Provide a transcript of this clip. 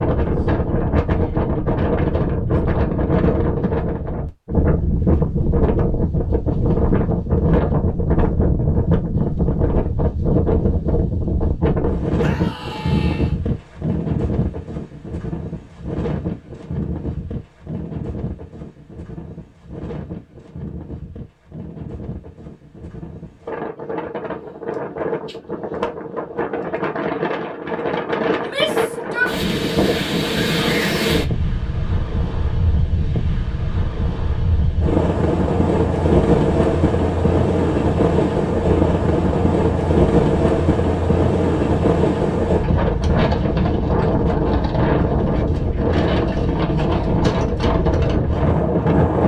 (no speech)